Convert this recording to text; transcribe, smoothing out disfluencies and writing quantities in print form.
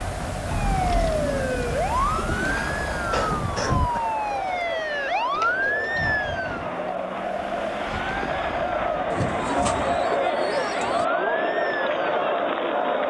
(no speech)